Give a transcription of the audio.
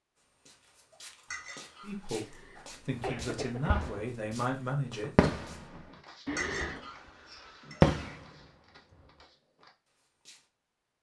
People thinking that in that way they might manage it.